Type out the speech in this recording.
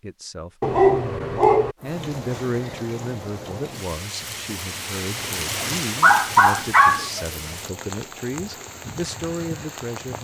itself, and endeavoring to remember what it was she had heard in a dream connected with 7 coconut trees, the story of the treasure